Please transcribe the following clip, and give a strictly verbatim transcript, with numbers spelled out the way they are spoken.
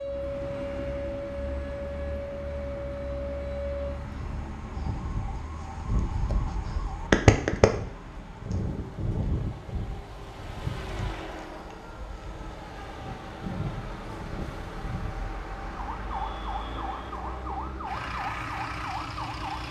(no speech)